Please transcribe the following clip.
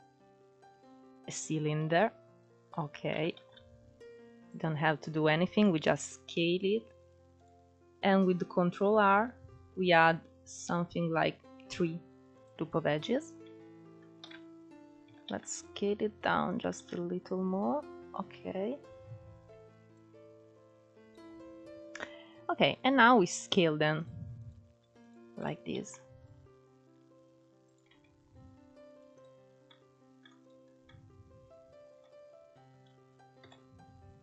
a cylinder. Okay, don't have to do anything, we just scale it, and with the Ctrl R we add something like 3 loop of edges. Let's scale it down just a little more. Okay. Okay, and now we scale them like this.